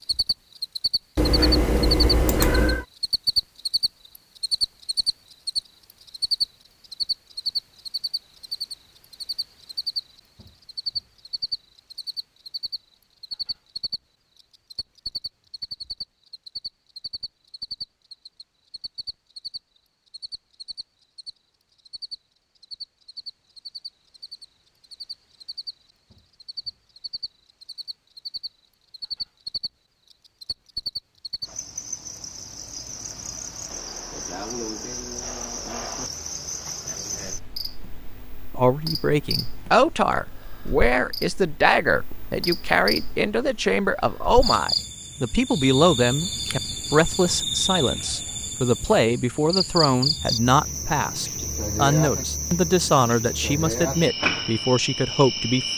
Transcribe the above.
Already breaking. Otar, where is the dagger that you carried into the chamber of Omai? The people below them kept breathless silence, for the play before the throne had not passed unnoticed. The dishonor that she must admit before she could hope to be